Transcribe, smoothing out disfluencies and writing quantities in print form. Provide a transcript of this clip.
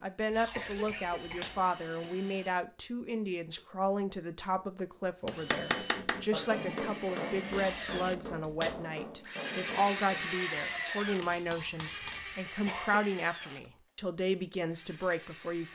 I've been up at the lookout with your father, and we made out 2 Indians crawling to the top of the cliff over there, just like a couple of big red slugs on a wet night. They've all got to be there, according to my notions, and come crowding after me, till day begins to break before you